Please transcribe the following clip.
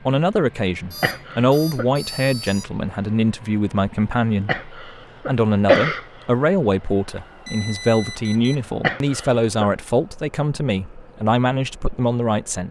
On another occasion, an old white-haired gentleman had an interview with my companion, and on another, a railway porter in his velveteen uniform. These fellows are at fault, they come to me, and I manage to put them on the right scent.